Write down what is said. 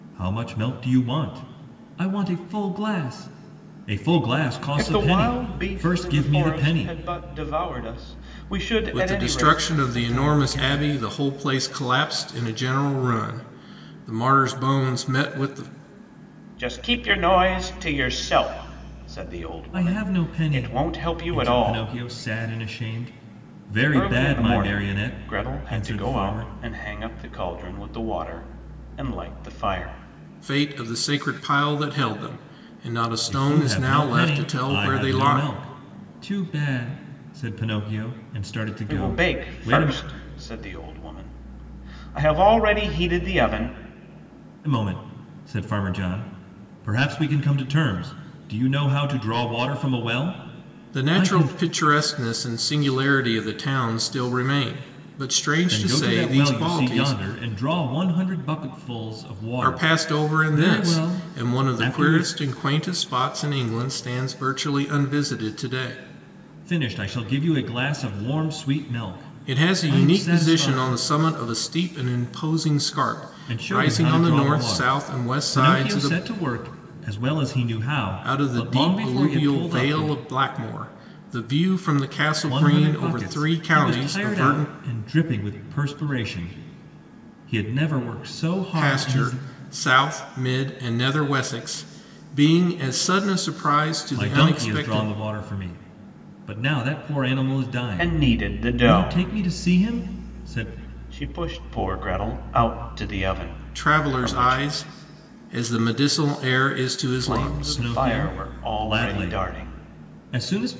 How much milk do you want? I want a full glass. A full glass costs a penny. First give me the penny. Had but devoured us, we should, with the destruction of the enormous abbey, the whole place collapsed in a general ruin. The martyrs' bones met with the... Just keep your noise to yourself, said the old woman. I have no penny. It won't help you at all. Pinocchio, sad and ashamed. Very bad, my marionette. Gretel had to go out and hang up the cauldron with the water and light the fire. Fate of the sacred pile that held them, and not a stone is now left to tell where they lie. Too bad, said Pinocchio, and started to go. We will bake first, said the old woman. I have already heated the oven. A moment, said Farmer John. Perhaps we can come to terms. Do you know how to draw water from a well? The natural picturesqueness and singularity of the town still remain, but strange to say, these qualities and draw 100 bucketfuls of water are passed over in this, and one of the queerest and quaintest spots in England stands virtually unvisited today. Finished, I shall give you a glass of warm, sweet milk. It has a unique position on the summit of a steep and imposing scarp, rising on the north, south, and west sides of the... set to work, as well as he knew how, out of the deep alluvial vale of Blackmore. The view from the Castle Green over 3 counties of verdant and dripping with perspiration. He had never worked so hard. Pasture, South, Mid, and Nether Wessex, being as sudden a surprise to the unexpected. My donkey has drawn the water for me, but now that poor animal is dying. And needed the dough. Will you take me to see him? Said. She pushed poor Gretel out to the oven. Travelers' eyes, as the medicinal air is to his lungs. Fire were already darting. As soon as